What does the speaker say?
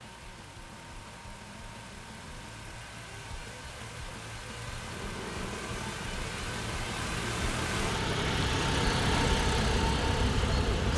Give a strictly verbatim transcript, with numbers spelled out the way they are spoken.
(no speech)